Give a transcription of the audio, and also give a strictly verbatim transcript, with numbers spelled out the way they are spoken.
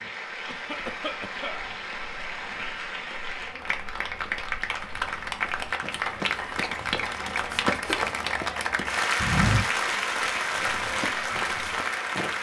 (no speech)